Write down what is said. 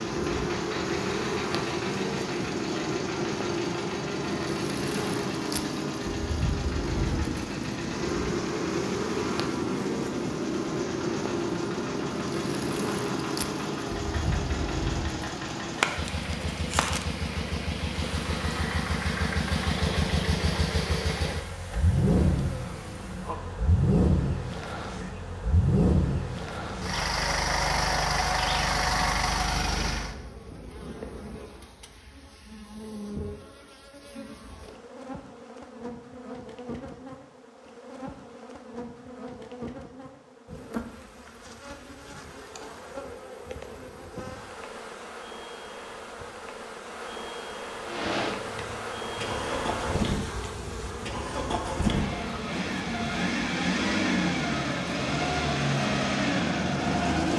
(no speech)